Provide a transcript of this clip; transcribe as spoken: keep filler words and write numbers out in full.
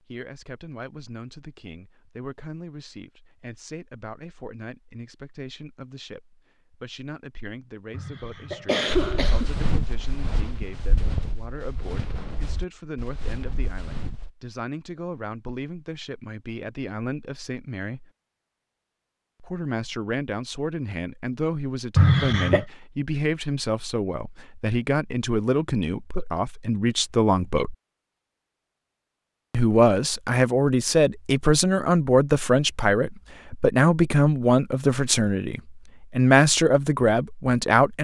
Here, as Captain White was known to the king, they were kindly received, and sate about a fortnight in expectation of the ship. But she not appearing, they raised the boat a stream, salted the provision the king gave them, water aboard, and stood for the north end of the island, designing to go around, believing their ship might be at the island of Saint Mary. Quartermaster ran down sword in hand, and though he was attacked by many, he behaved himself so well, that he got into a little canoe, put off, and reached the longboat. Who was, I have already said, a prisoner on board the French pirate, but now become one of the fraternity, and master of the Grab, went out and